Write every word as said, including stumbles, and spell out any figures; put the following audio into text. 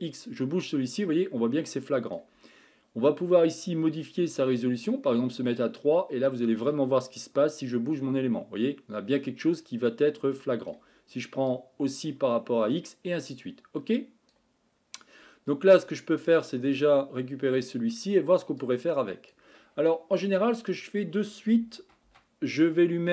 X, je bouge celui-ci, vous voyez, on voit bien que c'est flagrant. On va pouvoir ici modifier sa résolution, par exemple se mettre à trois, et là vous allez vraiment voir ce qui se passe si je bouge mon élément. Vous voyez, on a bien quelque chose qui va être flagrant. Si je prends aussi par rapport à X, et ainsi de suite. OK ? Donc là, ce que je peux faire, c'est déjà récupérer celui-ci et voir ce qu'on pourrait faire avec. Alors, en général, ce que je fais de suite, je vais lui mettre